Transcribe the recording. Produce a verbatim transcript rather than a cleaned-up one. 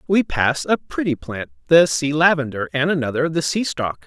we pass a pretty plant, the sea lavender, and another, the sea stalk.